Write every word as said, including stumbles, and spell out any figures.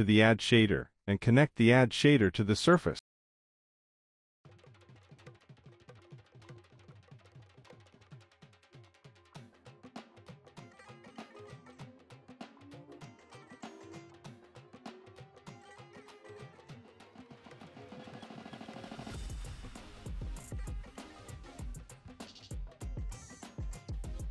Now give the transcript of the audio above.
to the Add shader, and connect the Add shader to the surface.